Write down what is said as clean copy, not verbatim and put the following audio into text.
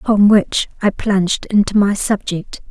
upon which I plunged into my subject.